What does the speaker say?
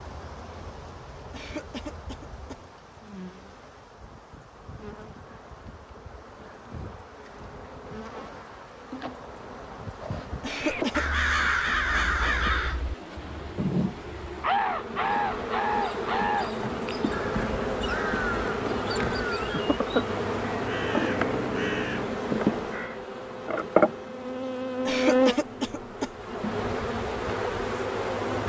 (no speech)